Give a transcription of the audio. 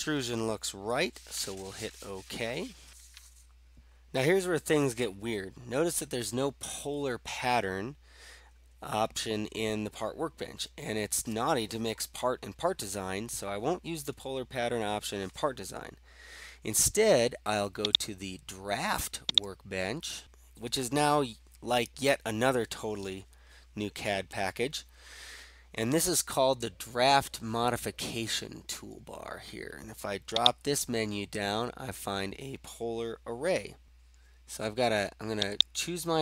extrusion looks right, so we'll hit OK. Now here's where things get weird. Notice that there's no polar pattern option in the part workbench, and it's naughty to mix part and part design, so I won't use the polar pattern option in part design. Instead, I'll go to the draft workbench, which is now like yet another totally new CAD package, and this is called the draft modification toolbar here. And if I drop this menu down, I find a polar array. So I'm going to choose my